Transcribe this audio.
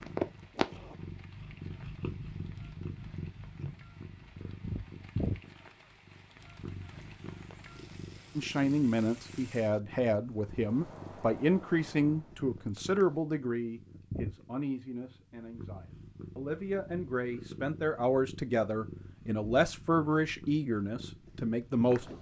Shining minutes he had with him by increasing to a considerable degree his uneasiness and anxiety. Olivia and Gray spent their hours together in a less feverish eagerness to make the most